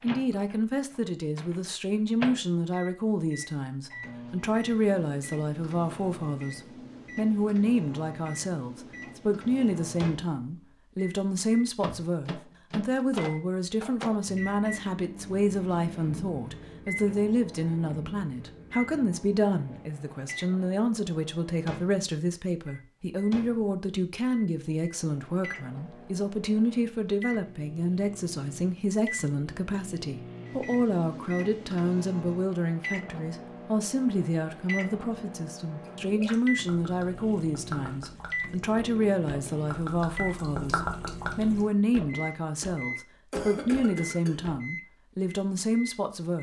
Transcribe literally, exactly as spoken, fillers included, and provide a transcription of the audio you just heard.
Indeed, I confess that it is with a strange emotion that I recall these times, and try to realize the life of our forefathers. Men who were named like ourselves, spoke nearly the same tongue, lived on the same spots of earth, and therewithal were as different from us in manners, habits, ways of life and thought, as though they lived in another planet. How can this be done, is the question, the answer to which will take up the rest of this paper. The only reward that you can give the excellent workman is opportunity for developing and exercising his excellent capacity. For all our crowded towns and bewildering factories are simply the outcome of the profit system. Strange emotion that I recall these times, and try to realize the life of our forefathers. Men who were named like ourselves, spoke nearly the same tongue, lived on the same spots of earth,